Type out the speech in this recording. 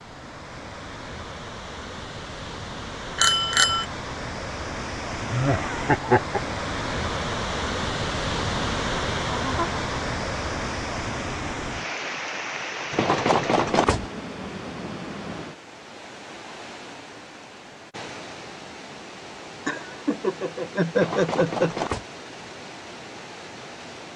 (no speech)